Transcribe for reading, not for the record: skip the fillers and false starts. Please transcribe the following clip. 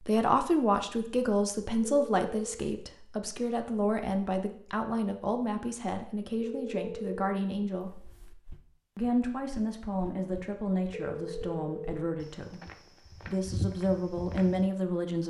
They had often watched with giggles the pencil of light that escaped, obscured at the lower end by the outline of old Mappy's head, and occasionally drank to their guardian angel. Again, twice in this poem is the triple nature of the storm adverted to. This is observable in many of the religions